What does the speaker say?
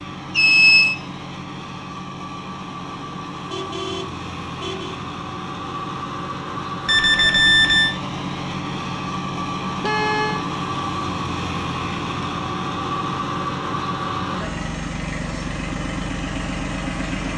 (no speech)